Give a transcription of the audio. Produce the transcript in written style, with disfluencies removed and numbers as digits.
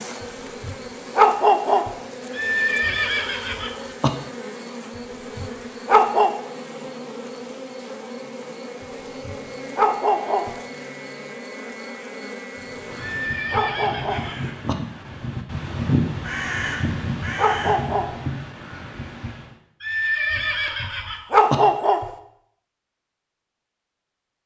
(no speech)